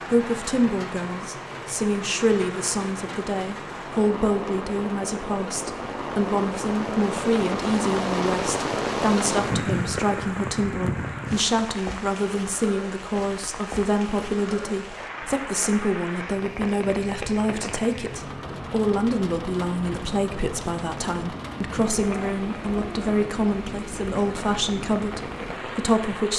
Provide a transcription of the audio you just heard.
A group of timbrel girls, singing shrilly the songs of the day, called boldly to him as he passed, and one of them, more free and easy than the rest, danced up to him, striking her timbrel, and shouting rather than singing the chorus of the then popular ditty, except the simple one that there would be nobody left alive to take it. All London will be lying in the plague pits by that time, and crossing the room unlocked a very commonplace and old-fashioned cupboard, the top of which